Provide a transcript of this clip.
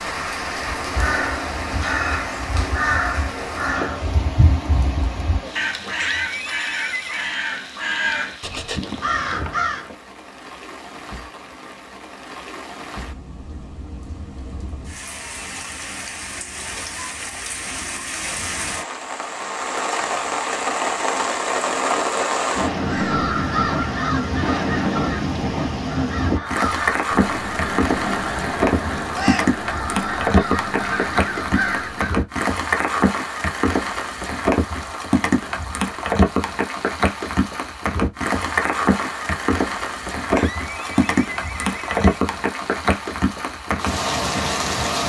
(no speech)